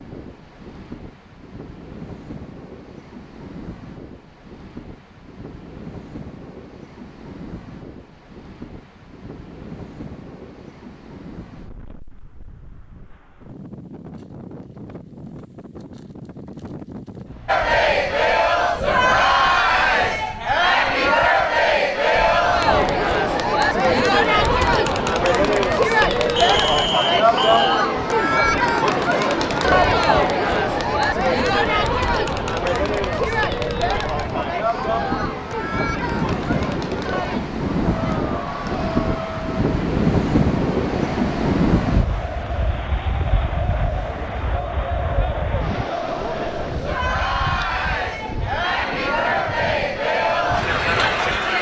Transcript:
(no speech)